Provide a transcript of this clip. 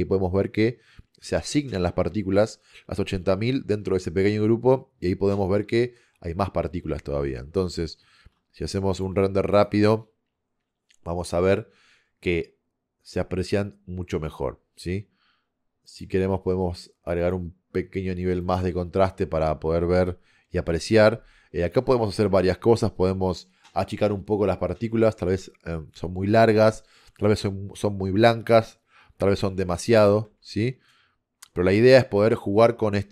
Y podemos ver que se asignan las partículas, las 80.000 dentro de ese pequeño grupo, y ahí podemos ver que hay más partículas todavía. Entonces, si hacemos un render rápido, vamos a ver que se aprecian mucho mejor, ¿sí? Si queremos podemos agregar un pequeño nivel más de contraste para poder ver y apreciar. Acá podemos hacer varias cosas, podemos achicar un poco las partículas, tal vez son muy largas, tal vez son muy blancas, tal vez son demasiado, ¿sí? Pero la idea es poder jugar con este